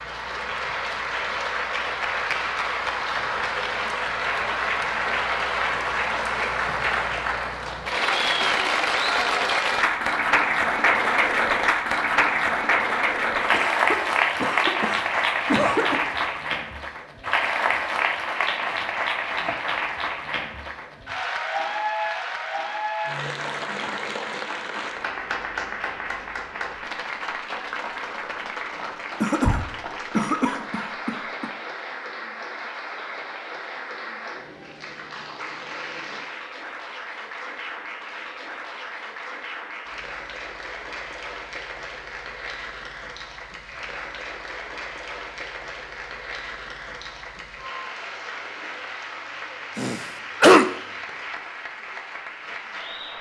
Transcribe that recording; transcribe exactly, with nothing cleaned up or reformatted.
(no speech)